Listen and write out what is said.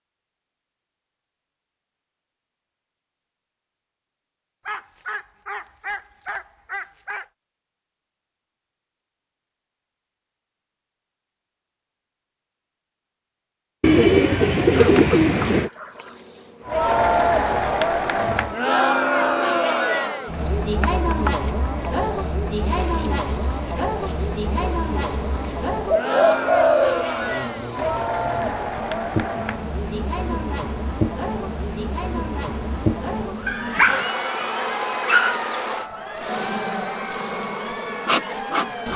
(no speech)